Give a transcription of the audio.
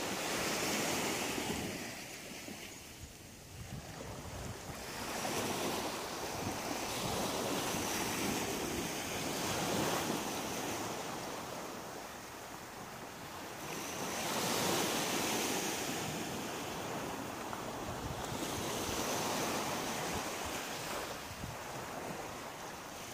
(no speech)